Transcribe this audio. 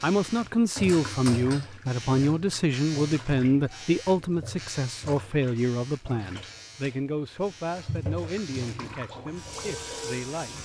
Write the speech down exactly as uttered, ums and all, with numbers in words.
I must not conceal from you that upon your decision will depend the ultimate success or failure of the plan. They can go so fast that no Indian can catch them if they like.